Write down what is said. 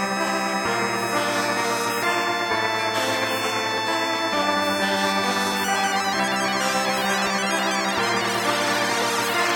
(no speech)